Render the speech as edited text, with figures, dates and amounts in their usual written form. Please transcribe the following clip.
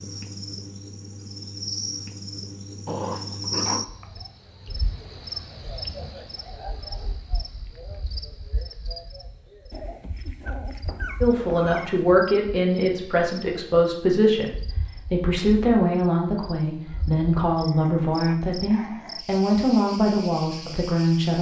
Skillful enough to work it in its present exposed position. They pursued their way along the quay, then called L'Abreuvoir Pépin, and went along by the walls of the Grand Château.